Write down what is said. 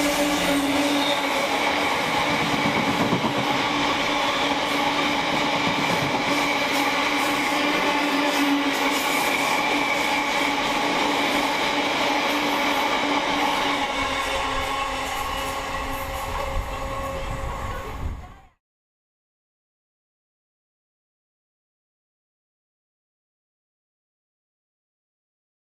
(no speech)